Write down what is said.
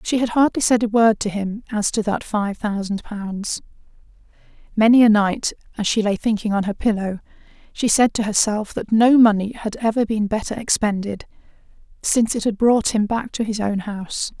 She had hardly said a word to him as to that £5,000. Many a night, as she lay thinking on her pillow, she said to herself that no money had ever been better expended, since it had brought him back to his own house.